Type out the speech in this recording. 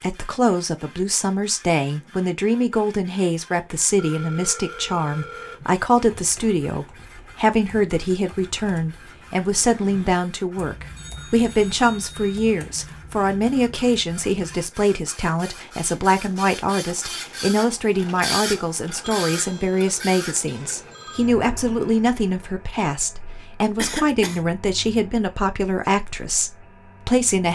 At the close of a blue summer's day, when the dreamy golden haze wrapped the city in a mystic charm, I called at the studio, having heard that he had returned and was settling down to work. We have been chums for years, for on many occasions he has displayed his talent as a black and white artist in illustrating my articles and stories in various magazines. He knew absolutely nothing of her past, and was quite ignorant that she had been a popular actress. Placing a